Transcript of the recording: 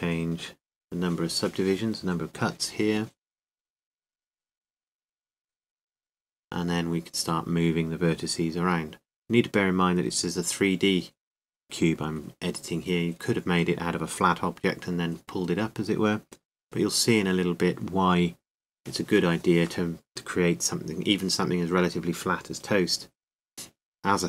change the number of subdivisions, the number of cuts here, and then we can start moving the vertices around. You need to bear in mind that this is a 3D cube I'm editing here. You could have made it out of a flat object and then pulled it up, as it were, but you'll see in a little bit why it's a good idea to create something, even something as relatively flat as toast, as a